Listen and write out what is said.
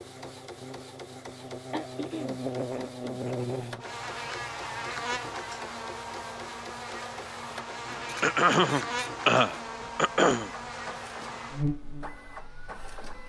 (no speech)